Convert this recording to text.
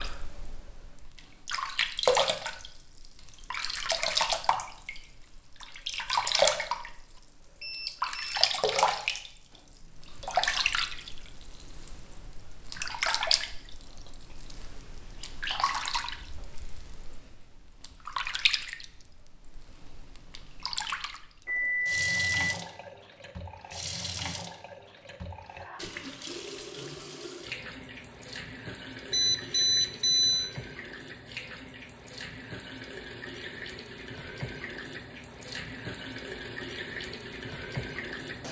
(no speech)